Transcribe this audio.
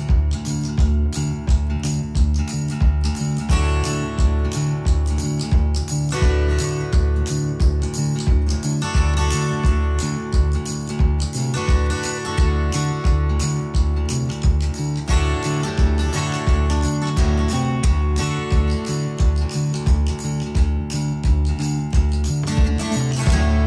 (no speech)